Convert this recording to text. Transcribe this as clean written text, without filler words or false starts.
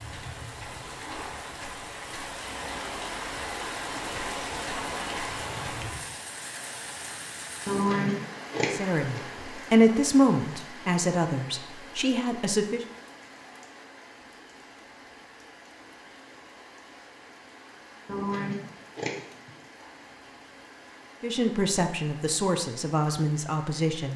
Sarah. And at this moment, as at others, she had a sufficient... perception of the sources of Osmond's opposition.